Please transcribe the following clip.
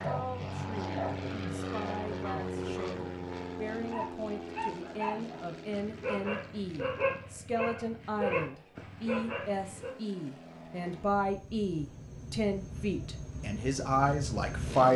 tall tree in the spyglass showed, bearing a point to the end of NNE, Skeleton Island, ESE, and by E, 10 feet. And his eyes like fire.